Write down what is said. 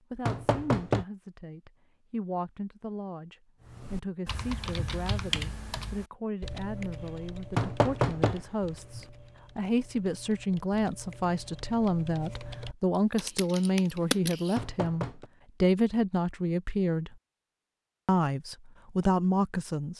Without seeming to hesitate, he walked into the lodge, and took his seat with a gravity that accorded admirably with the deportment of his hosts. A hasty but searching glance sufficed to tell him that, though Uncas still remained where he had left him, David had not reappeared. Knives, without moccasins,